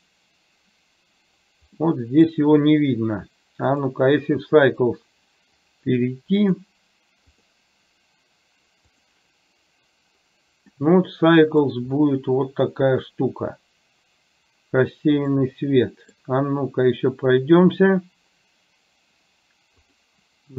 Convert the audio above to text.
Вот здесь его не видно. А ну-ка, если в Cycles перейти. Ну вот Cycles будет вот такая штука. Рассеянный свет. А ну-ка еще пройдемся.